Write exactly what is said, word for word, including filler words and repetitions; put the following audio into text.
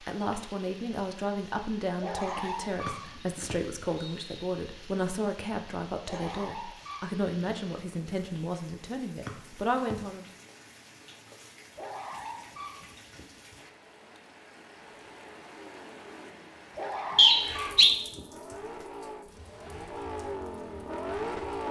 At last one evening I was driving up and down Torquay Terrace, as the street was called in which they boarded, when I saw a cab drive up to their door. I could not imagine what his intention was in returning there, but I went on.